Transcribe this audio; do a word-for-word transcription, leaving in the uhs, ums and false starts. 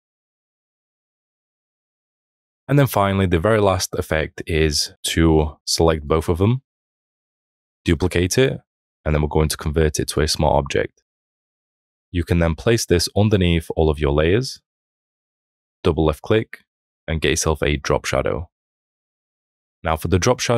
And then finally, the very last effect is to select both of them, duplicate it, and then we're going to convert it to a smart object. You can then place this underneath all of your layers, double left click, and get yourself a drop shadow. Now for the drop shadow,